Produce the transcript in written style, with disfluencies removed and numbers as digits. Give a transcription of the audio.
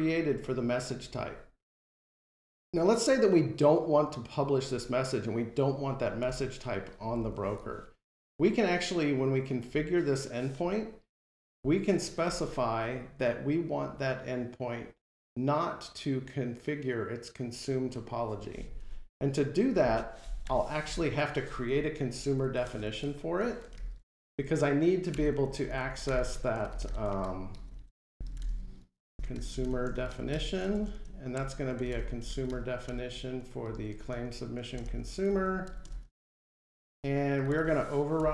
created for the message type. Now let's say that we don't want to publish this message and we don't want that message type on the broker. We can actually, when we configure this endpoint, we can specify that we want that endpoint not to configure its consume topology. And to do that, I'll actually have to create a consumer definition for it, because I need to be able to access that consumer definition, and that's going to be a consumer definition for the claim submission consumer. And we're going to override